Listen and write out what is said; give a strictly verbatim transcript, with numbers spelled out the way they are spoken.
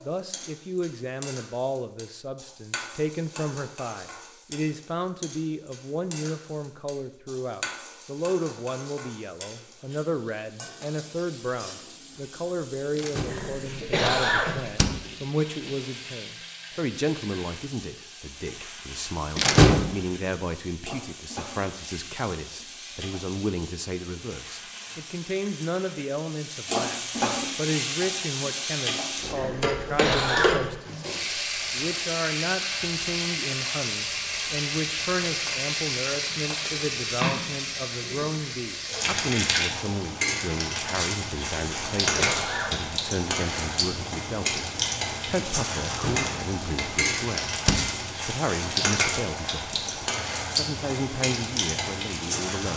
Thus, if you examine a ball of this substance taken from her thigh, it is found to be of one uniform color throughout. The load of one will be yellow, another red, and a third brown, the color varying according to that of the plant from which it was obtained. Very gentlemanlike, isn't it? said Dick, with a smile, meaning thereby to impute it to Sir Francis's cowardice, that he was unwilling to say the reverse. It contains none of the elements of wax, but is rich in what chemists call nitrogenous substances, which are not contained in honey, and which furnish ample nourishment to the development of the growing bee. After an interval of some weeks, during which Harry had been down at Clayton, and had returned again to his work at Philadelphia, Count Puffer called again in Bloomsbury Square. But Harry was with Mister Bell, his daughter. Seven thousand pounds a year for a lady all alone.